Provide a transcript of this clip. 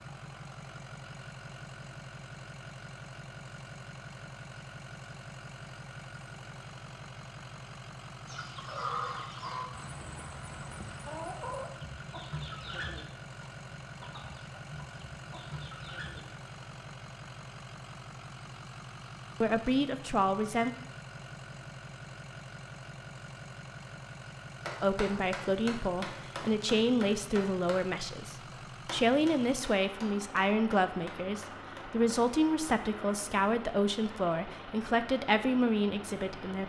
We're a breed of troll opened by a floating pole and a chain laced through the lower meshes. Trailing in this way from these iron glove makers, the resulting receptacles scoured the ocean floor and collected every marine exhibit in their